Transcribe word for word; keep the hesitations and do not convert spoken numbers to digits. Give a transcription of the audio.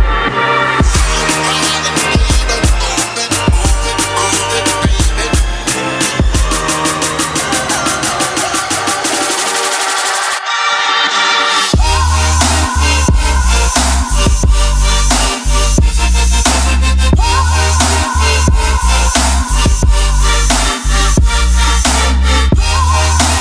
(no speech)